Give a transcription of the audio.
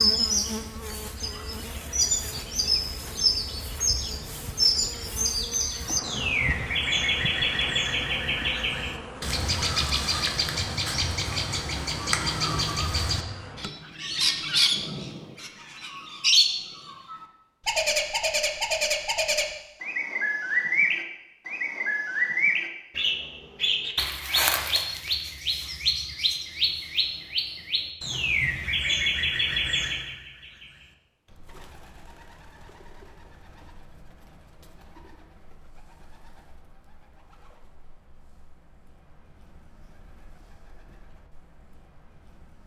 (no speech)